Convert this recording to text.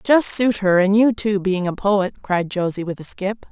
Just suit her and you too being a poet, cried Josie with a skip.